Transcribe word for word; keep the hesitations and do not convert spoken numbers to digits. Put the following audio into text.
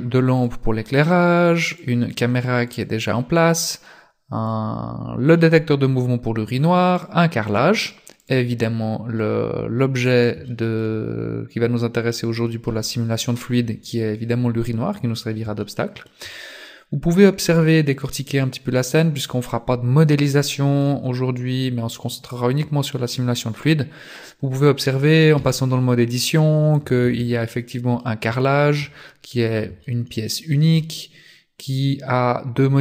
de lampes pour l'éclairage, une caméra qui est déjà en place, un, le détecteur de mouvement pour l'urinoir, un carrelage, et évidemment l'objet de qui va nous intéresser aujourd'hui pour la simulation de fluide, qui est évidemment l'urinoir, qui nous servira d'obstacle. Vous pouvez observer, décortiquer un petit peu la scène, puisqu'on ne fera pas de modélisation aujourd'hui, mais on se concentrera uniquement sur la simulation de fluide. Vous pouvez observer, en passant dans le mode édition, qu'il y a effectivement un carrelage, qui est une pièce unique, qui a deux